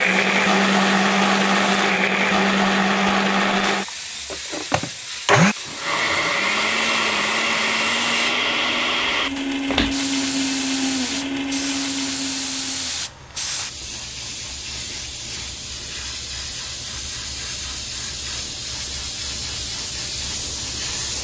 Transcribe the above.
(no speech)